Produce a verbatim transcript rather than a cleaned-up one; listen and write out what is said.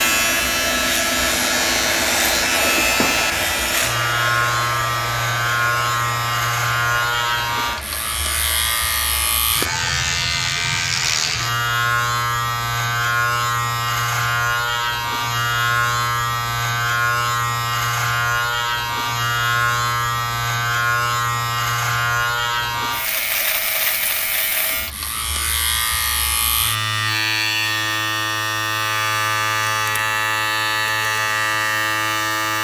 (no speech)